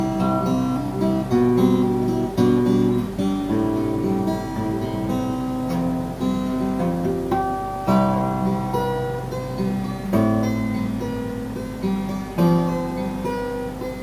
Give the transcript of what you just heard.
(no speech)